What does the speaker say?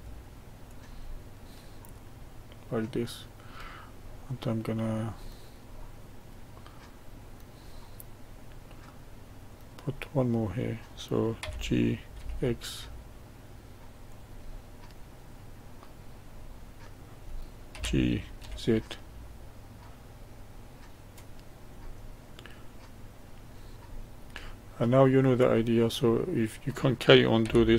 like this, and I'm gonna put one more here, so GX GZ and now you know the idea. So if you can carry on do this